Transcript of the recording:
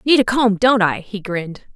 Need a comb, don't I? He grinned.